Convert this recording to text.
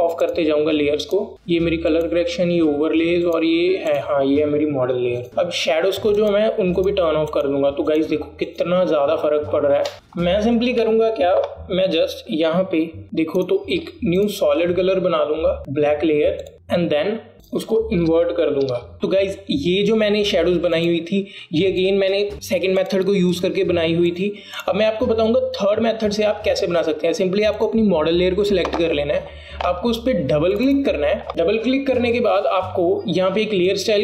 Of करते जाऊंगा layers को। ये मेरी कलर करेक्शन, ये ओवरलेज और ये है, हाँ ये है मेरी मॉडल लेयर। अब शेडोज को जो मैं उनको भी टर्न ऑफ कर दूंगा। तो गाइस देखो कितना ज़्यादा फर्क पड़ रहा है। मैं सिंपली करूंगा क्या, मैं जस्ट यहाँ पे देखो तो एक न्यू सॉलिड कलर बना लूंगा, ब्लैक लेयर, एंड देन उसको इन्वर्ट कर दूंगा। तो गाइज ये जो मैंने शेडोज बनाई हुई थी ये अगेन मैंने सेकंड मेथड को यूज करके बनाई हुई थी। अब मैं आपको बताऊंगा थर्ड मेथड से आप कैसे बना सकते हैं। सिंपली आपको अपनी मॉडल लेयर को सिलेक्ट कर लेना है, आपको उस पर डबल क्लिक करना है। डबल क्लिक करने के बाद आपको यहाँ पे एक लेयर स्टाइल